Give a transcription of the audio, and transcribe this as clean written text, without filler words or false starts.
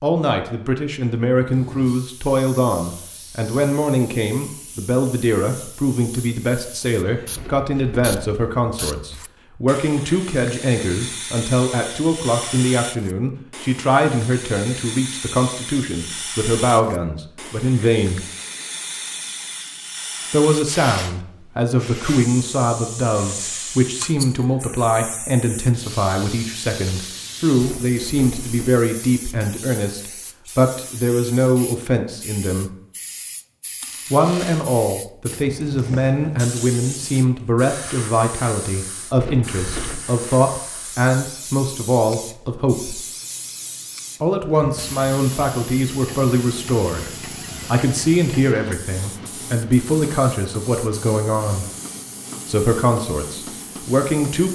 All night the British and American crews toiled on, and when morning came, the Belvidera, proving to be the best sailor, got in advance of her consorts, working 2 kedge anchors until at 2 o'clock in the afternoon she tried in her turn to reach the Constitution with her bow guns, but in vain. There was a sound, as of the cooing sob of doves, which seemed to multiply and intensify with each second. True, they seemed to be very deep and earnest, but there was no offense in them. One and all, the faces of men and women seemed bereft of vitality, of interest, of thought, and, most of all, of hope. All at once my own faculties were fully restored. I could see and hear everything, and be fully conscious of what was going on. So her consorts, working 2